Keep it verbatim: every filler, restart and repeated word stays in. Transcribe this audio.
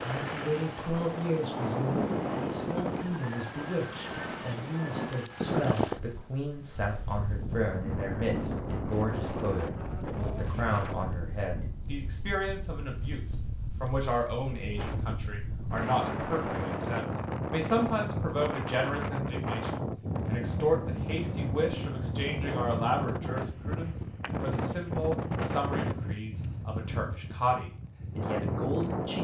I have to wait twelve years for you. This whole kingdom is bewitched, and you must break the spell." The queen sat on her throne in their midst in gorgeous clothing, and with the crown on her head. The experience of an abuse, from which our own age and country are not perfectly exempt, may sometimes provoke a generous indignation, and extort the hasty wish of exchanging our elaborate jurisprudence for the simple and summary decrees of a Turkish cadi. And yet a golden chain